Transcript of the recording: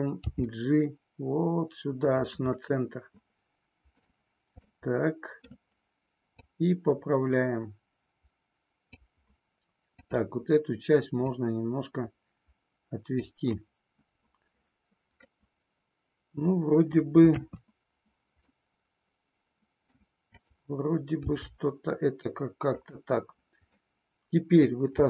G вот сюда, аж на центр. Так. И поправляем. Так, вот эту часть можно немножко отвести. Ну, вроде бы что-то это как-то так. Теперь вытаскиваем.